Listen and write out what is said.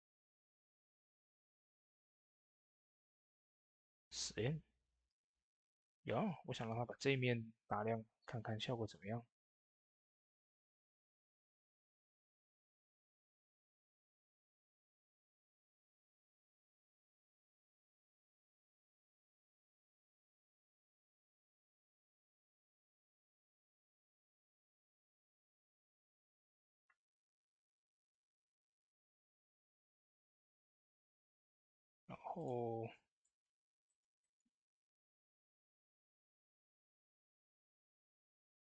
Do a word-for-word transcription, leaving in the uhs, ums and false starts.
实验，有，我想让它把这一面打亮，看看效果怎么样。然后